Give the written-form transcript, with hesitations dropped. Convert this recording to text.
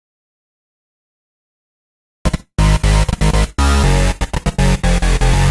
(no speech)